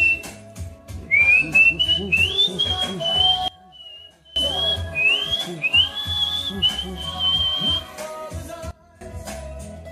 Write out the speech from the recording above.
(no speech)